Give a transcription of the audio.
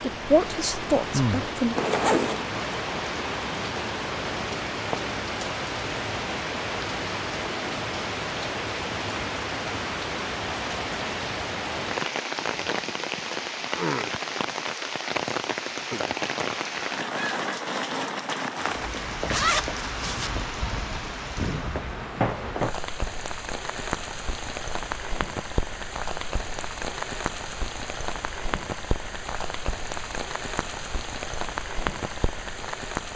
What his thoughts back from